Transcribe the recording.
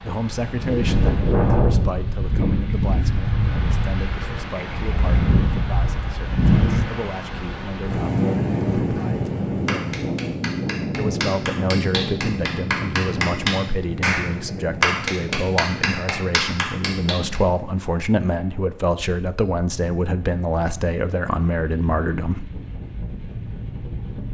The Home Secretary should then wait with her respite till the coming of the blacksmith, and then extended this respite to a partner with advice of the circumstance of a latchkey and a knob and the propriety. It was felt that no jury could convict him, and he was much more pitied in being subjected to a prolonged incarceration than even those 12 unfortunate men who had felt sure that the Wednesday would have been the last day of their unmerited martyrdom.